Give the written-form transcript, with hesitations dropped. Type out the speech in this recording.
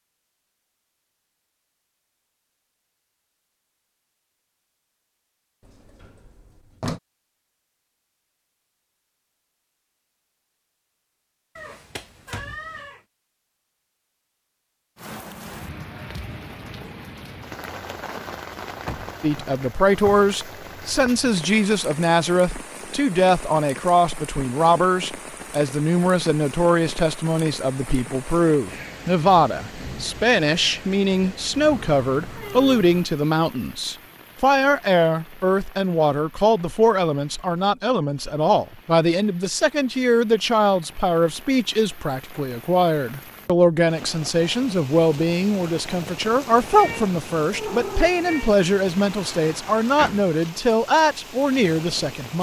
Feet of the praetors, sentences Jesus of Nazareth to death on a cross between robbers, as the numerous and notorious testimonies of the people prove. Nevada, Spanish meaning snow-covered, alluding to the mountains. Fire, air, earth, and water, called the four elements, are not elements at all. By the end of the second year, the child's power of speech is practically acquired. Organic sensations of well-being or discomfiture are felt from the first, but pain and pleasure as mental states are not noted till at or near the second month.